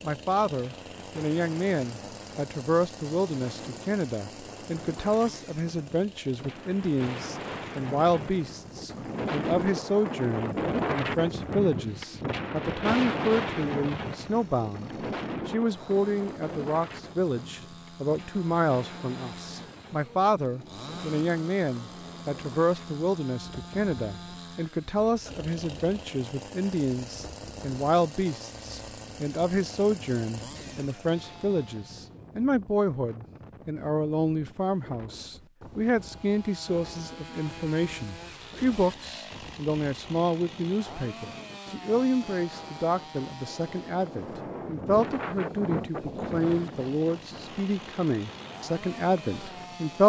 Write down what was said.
My father, when a young man, had traversed the wilderness to Canada, and could tell us of his adventures with Indians and wild beasts, and of his sojourn in the French villages. At the time referred to in Snow Bound, she was boarding at the Rocks village, about 2 miles from us. My father, when a young man, had traversed the wilderness to Canada, and could tell us of his adventures with Indians and wild beasts, and of his sojourn in the French villages. In my boyhood, in our lonely farmhouse, we had scanty sources of information, few books, and only a small weekly newspaper. She early embraced the doctrine of the Second Advent, and felt it her duty to proclaim the Lord's speedy coming. Second Advent, and felt